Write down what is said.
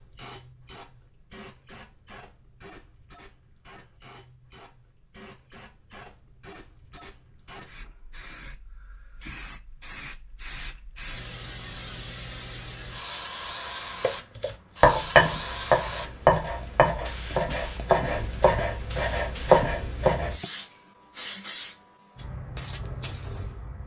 (no speech)